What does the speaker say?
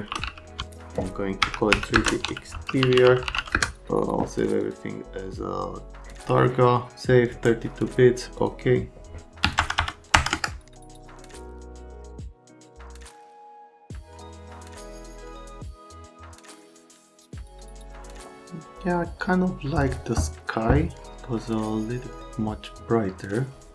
I'm going to collect 3D exterior. I'll save everything as a Targa. Save 32 bits. Okay. Yeah, I kind of like the sky. It was a little bit much brighter.